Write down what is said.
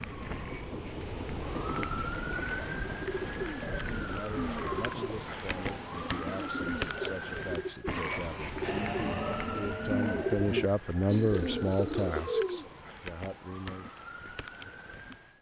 Much of this is the absence of such effects that take evidence. We have time to finish up a number of small tasks. The hut removed.